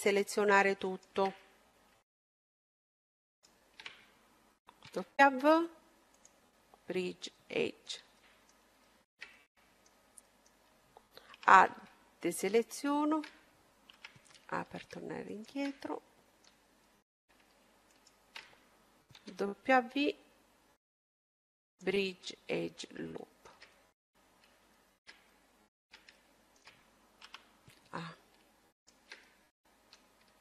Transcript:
selezionare tutto. W, bridge edge. Deseleziono per tornare indietro. W, bridge edge loop.